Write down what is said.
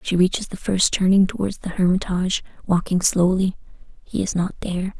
She reaches the first turning towards the Hermitage, walking slowly. He is not there.